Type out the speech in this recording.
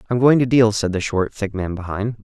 "I'm going to deal," said the short, thick man behind.